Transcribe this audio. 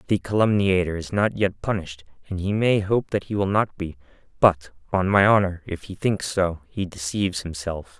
The calumniator is not yet punished, and he may hope that he will not be, but, on my honor, if he thinks so, he deceives himself.